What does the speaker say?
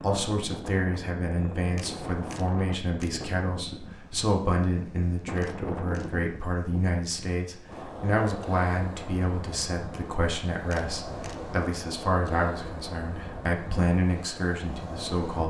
All sorts of theories have been advanced for the formation of these kettles, so abundant in the drift over a great part of the United States, and I was glad to be able to set the question at rest, at least as far as I was concerned. I planned an excursion to the so-called